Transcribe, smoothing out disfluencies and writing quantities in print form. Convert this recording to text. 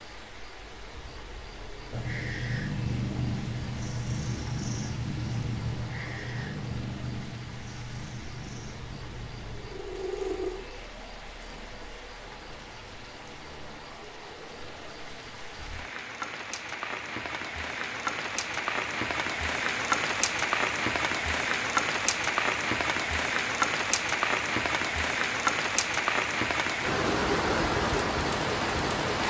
(no speech)